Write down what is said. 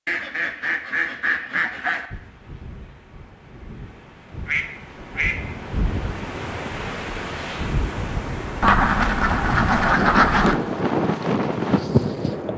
(no speech)